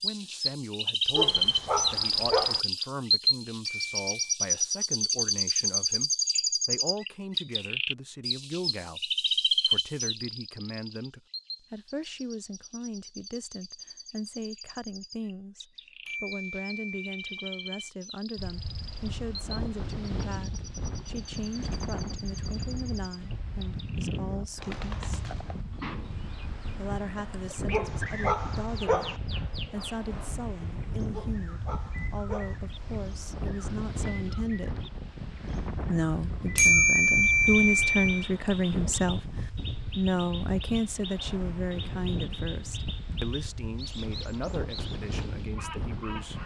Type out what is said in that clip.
When Samuel had told them that he ought to confirm the kingdom to Saul by a second ordination of him, they all came together to the city of Gilgal, for thither did he command them to. At first she was inclined to be distant and say cutting things, but when Brandon began to grow restive under them and showed signs of turning back, she changed front in the twinkling of an eye and was all sweetness. The latter half of this sentence was uttered doggedly and sounded sullen and ill-humored, although, of course, it was not so intended. No, returned Brandon, who in his turn was recovering himself. No, I can't say that you were very kind at first. The Philistines made another expedition against the Hebrews,